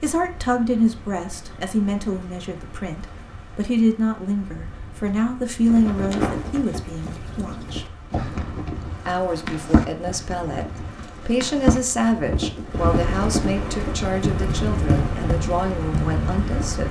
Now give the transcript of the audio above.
His heart tugged in his breast as he mentally measured the print, but he did not linger, for now the feeling arose that he was being watched. Hours before Edna's pallet, patient as a savage, while the housemaid took charge of the children and the drawing room went untested,